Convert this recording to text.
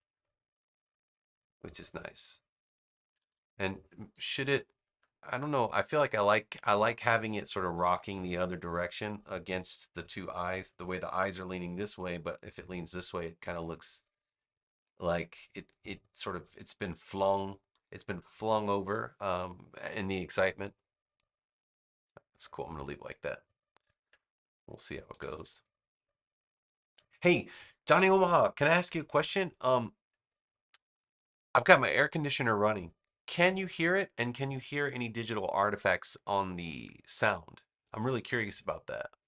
which is nice. And should it, I don't know, I feel like I like having it sort of rocking the other direction against the two eyes, the way the eyes are leaning this way, but if it leans this way, it kind of looks like it's been flung over in the excitement. That's cool. I'm gonna leave it like that. We'll see how it goes. Hey, Johnny Omaha, can I ask you a question? I've got my air conditioner running. Can you hear it? And can you hear any digital artifacts on the sound? I'm really curious about that.